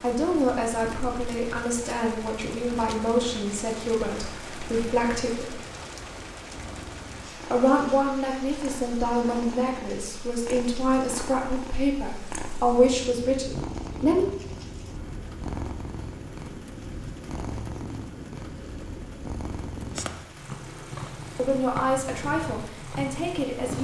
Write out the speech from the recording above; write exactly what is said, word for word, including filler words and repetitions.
I don't know as I properly understand what you mean by emotion, said Hubert, reflectively. Around one magnificent diamond necklace was entwined a scrap of paper, on which was written, "Let me open your eyes a trifle and take it as